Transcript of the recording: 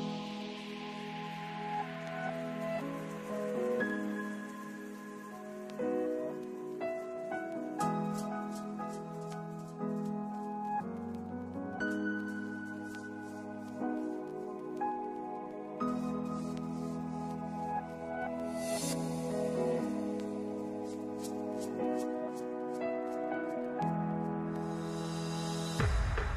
(no speech)